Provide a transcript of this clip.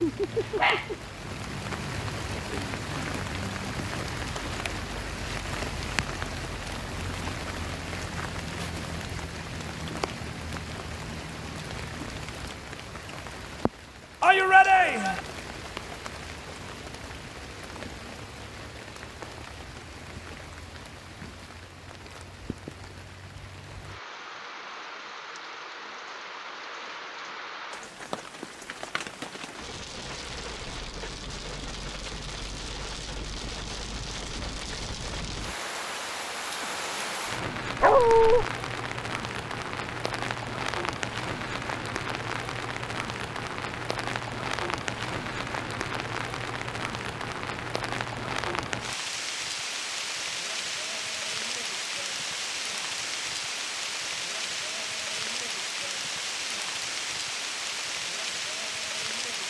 Are you ready?